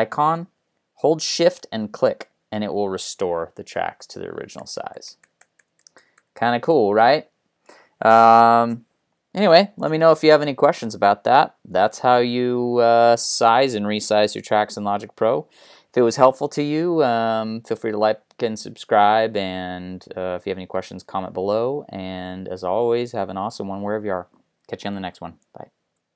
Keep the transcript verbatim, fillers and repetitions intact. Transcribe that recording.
icon, hold shift and click, and it will restore the tracks to their original size. Kind of cool, right? Um, anyway, let me know if you have any questions about that. That's how you uh, size and resize your tracks in Logic Pro. If it was helpful to you, um, feel free to like and subscribe, and uh, if you have any questions, comment below. And as always, have an awesome one wherever you are. Catch you on the next one. Bye.